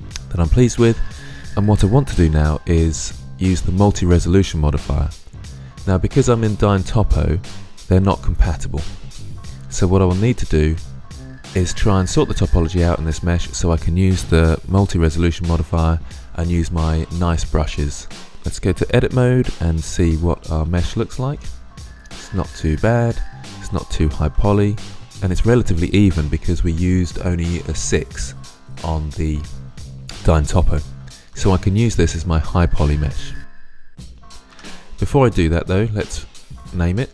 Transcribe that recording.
that I'm pleased with, and what I want to do now is use the multi-resolution modifier. Now because I'm in Dyntopo, they're not compatible, so what I will need to do is try and sort the topology out in this mesh so I can use the multi-resolution modifier and use my nice brushes. Let's go to edit mode and see what our mesh looks like. It's not too bad, it's not too high poly, and it's relatively even because we used only a 6 on the Dyntopo. So I can use this as my high poly mesh. Before I do that though, let's name it.